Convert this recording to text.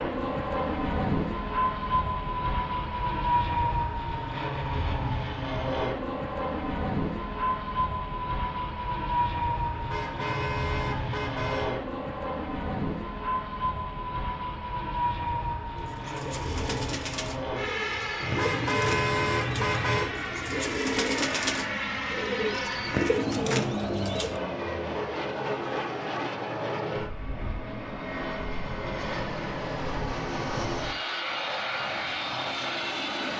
(no speech)